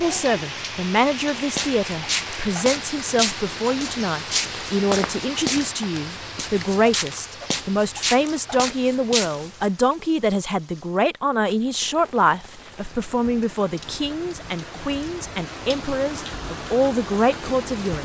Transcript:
7, the manager of this theatre, presents himself before you tonight in order to introduce to you the greatest, the most famous donkey in the world, a donkey that has had the great honor in his short life of performing before the kings and queens and emperors of all the great courts of Europe.